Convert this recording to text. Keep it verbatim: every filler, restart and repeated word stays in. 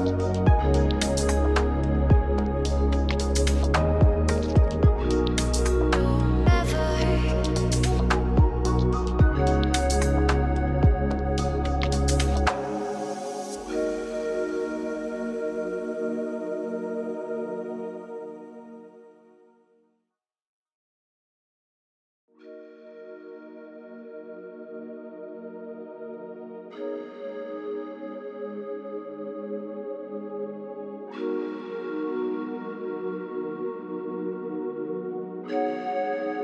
(no speech)